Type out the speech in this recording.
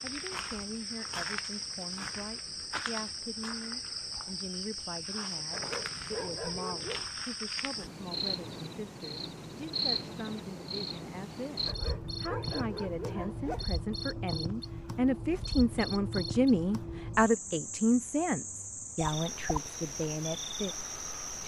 "Have you been standing here ever since corn was ripe?" he asked pityingly, and Jimmy replied that he had. It was Molly, who for troubled small brothers and sisters did such sums in division as this. "How can I get a 10-cent present for Emmy and a 15-cent one for Jimmy out of 18 cents? Gallant troops with bayonets fixed,